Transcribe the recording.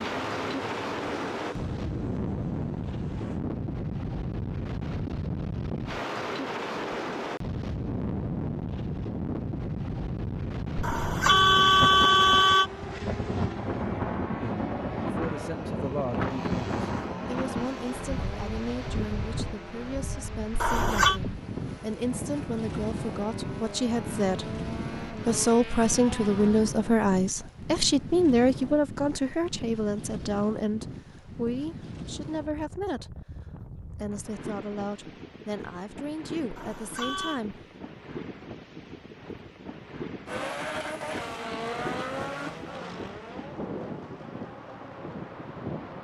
There was one instant of anime during which the previous suspense said nothing. An instant when the girl forgot what she had said, her soul pressing to the windows of her eyes. If she'd been there, he would have gone to her table and sat down, and we should never have met. Anastassia thought aloud. Then I've drained you at the same time.